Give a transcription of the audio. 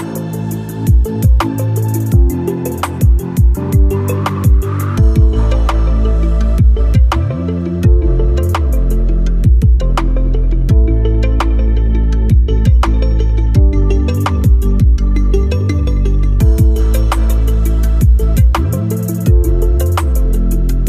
(no speech)